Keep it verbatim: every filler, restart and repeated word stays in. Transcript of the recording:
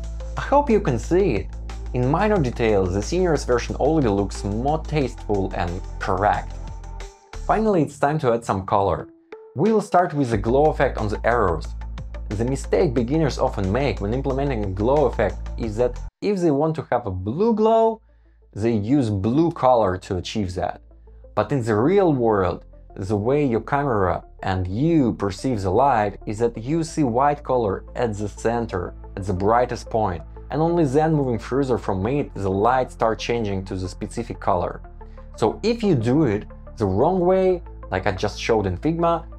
I hope you can see it. In minor details, the seniors version already looks more tasteful and correct. Finally, it's time to add some color. We'll start with the glow effect on the arrows. The mistake beginners often make when implementing a glow effect is that if they want to have a blue glow, they use blue color to achieve that. But in the real world, the way your camera and you perceive the light is that you see white color at the center, at the brightest point, and only then moving further from it, the light starts changing to the specific color. So if you do it the wrong way, like I just showed in Figma,